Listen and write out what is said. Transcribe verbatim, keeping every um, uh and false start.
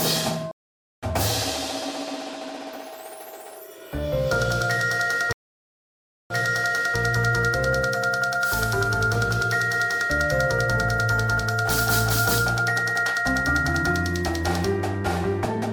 (no speech)